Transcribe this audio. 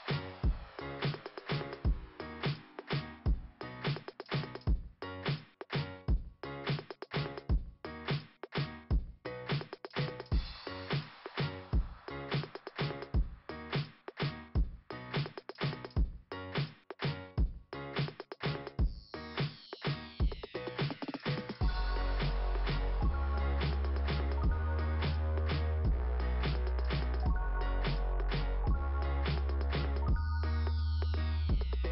(no speech)